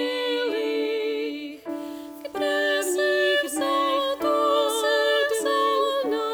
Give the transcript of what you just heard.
(no speech)